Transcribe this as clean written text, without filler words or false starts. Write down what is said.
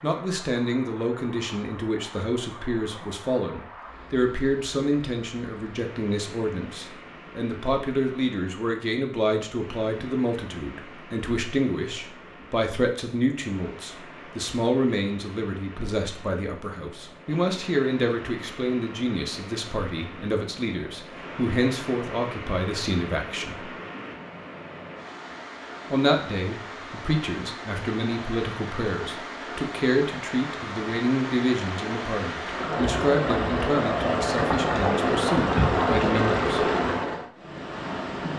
Notwithstanding the low condition into which the House of Peers was fallen, there appeared some intention of rejecting this ordinance, and the popular leaders were again obliged to apply to the multitude, and to extinguish, by threats of new tumults, the small remains of liberty possessed by the upper house. We must here endeavour to explain the genius of this party and of its leaders, who henceforth occupy the scene of action. On that day, the preachers, after many political prayers, took care to treat of the reigning divisions in the Parliament, and ascribed them entirely to the selfish ends pursued by the members.